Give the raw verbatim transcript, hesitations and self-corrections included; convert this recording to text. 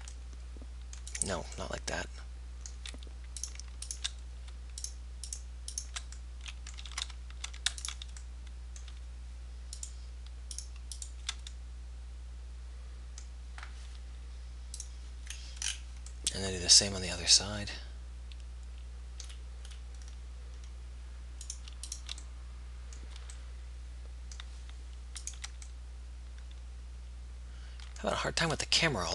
No, not like that. And then do the same on the other side. I'm having a hard time with the camera.